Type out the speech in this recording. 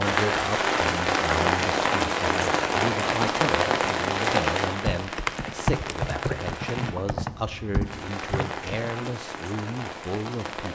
wandered up and down the street in what he would like to rule the day, and then, sick with apprehension, was ushered into an airless room full of people.